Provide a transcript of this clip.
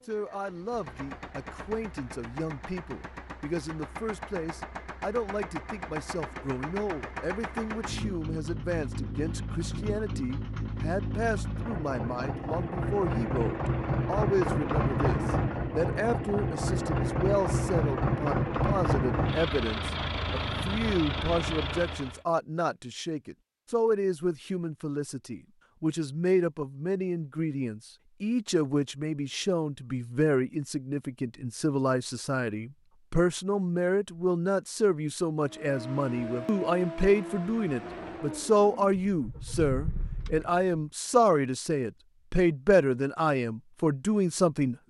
So I love the acquaintance of young people, because in the first place, I don't like to think myself growing old. Everything which Hume has advanced against Christianity had passed through my mind long before he wrote. Always remember this, that after a system is well settled upon positive evidence, a few partial objections ought not to shake it. So it is with human felicity, which is made up of many ingredients, each of which may be shown to be very insignificant in civilized society. Personal merit will not serve you so much as money will. I am paid for doing it, but so are you, sir, and I am sorry to say it, paid better than I am for doing something